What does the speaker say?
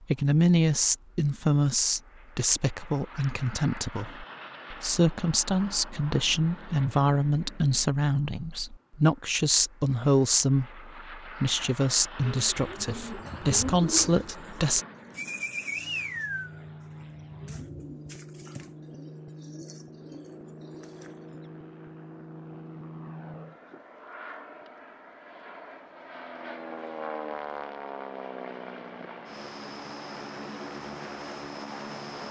ignominious, infamous, despicable and contemptible. Circumstance, condition, environment and surroundings. Noxious, unwholesome, mischievous and destructive. Disconsolate,